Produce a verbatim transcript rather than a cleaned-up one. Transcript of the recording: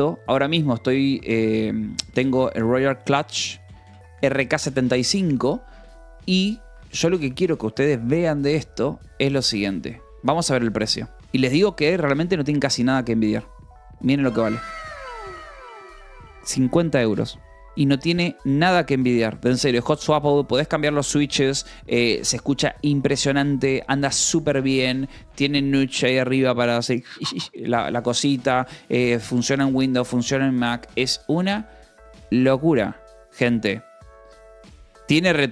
Ahora mismo estoy, eh, tengo el Royal Clutch R K setenta y cinco y yo lo que quiero que ustedes vean de esto es lo siguiente. Vamos a ver el precio. Y les digo que realmente no tienen casi nada que envidiar. Miren lo que vale. cincuenta euros. Y no tiene nada que envidiar. En serio, hot swappable, podés cambiar los switches, eh, se escucha impresionante, anda súper bien, tiene notch ahí arriba para hacer la, la cosita, eh, funciona en Windows, funciona en Mac. Es una locura, gente. Tiene